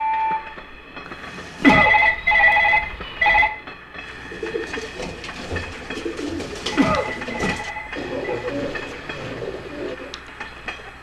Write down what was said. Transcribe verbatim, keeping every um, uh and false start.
(no speech)